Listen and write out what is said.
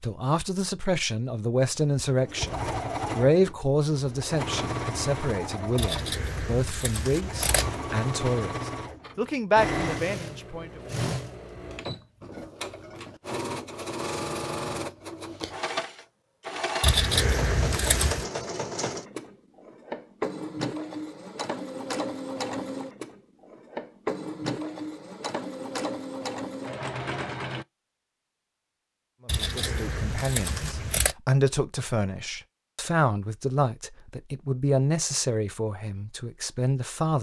till after the suppression of the Western insurrection, grave causes of dissension had separated William both from Whigs and Tories. Looking back from the vantage point of companions undertook to furnish, found with delight that it would be unnecessary for him to expend a farthing